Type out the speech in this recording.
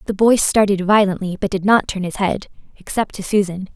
The boy started violently but did not turn his head, except to Susan,